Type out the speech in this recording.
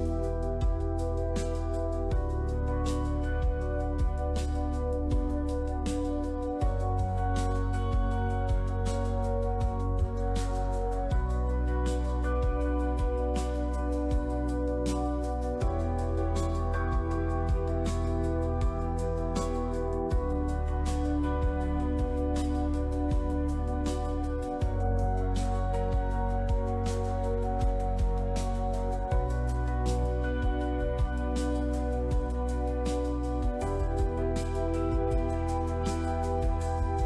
(no speech)